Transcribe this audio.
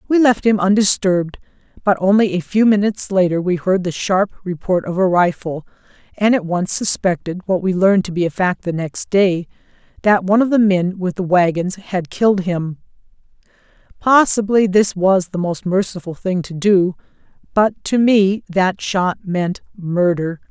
We left him undisturbed, but only a few minutes later we heard the sharp report of a rifle, and at once suspected, what we learned to be a fact the next day, that one of the men with the wagons had killed him. Possibly this was the most merciful thing to do, but to me that shot meant murder.